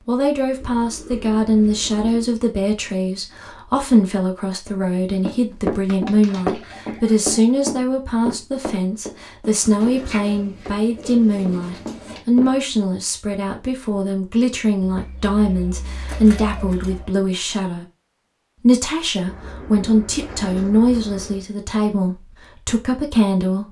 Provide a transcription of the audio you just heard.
While they drove past the garden, the shadows of the bare trees often fell across the road and hid the brilliant moonlight, but as soon as they were past the fence, the snowy plain bathed in moonlight, and motionless spread out before them, glittering like diamonds and dappled with bluish shadow. Natasha went on tiptoe noiselessly to the table, took up a candle,